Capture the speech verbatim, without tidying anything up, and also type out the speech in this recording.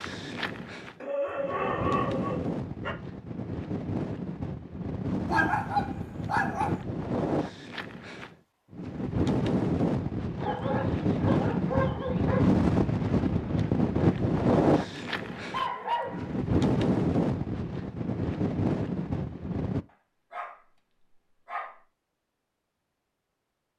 (no speech)